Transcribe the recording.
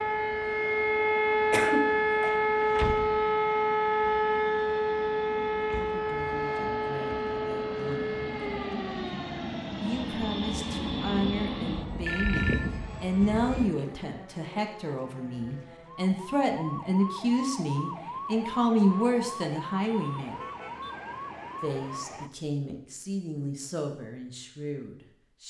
You promised to honor and obey me, and now you attempt to hector over me, and threaten and accuse me, and call me worse than a highwayman. Face became exceedingly sober and shrewd.